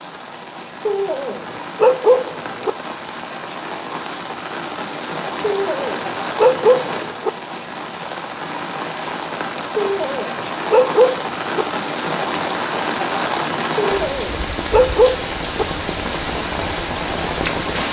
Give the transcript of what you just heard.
(no speech)